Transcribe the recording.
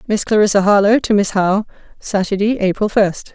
Miss Clarissa Harlow to Miss Howe, Saturday, April 1st.